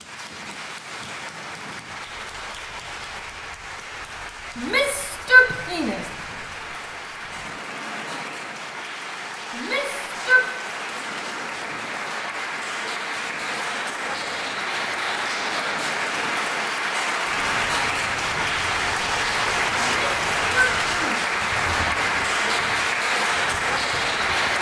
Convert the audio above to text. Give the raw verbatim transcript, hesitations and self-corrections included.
Mister Penis. Mister